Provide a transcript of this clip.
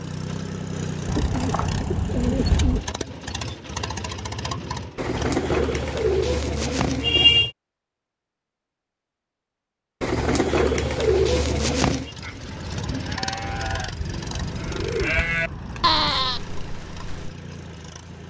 (no speech)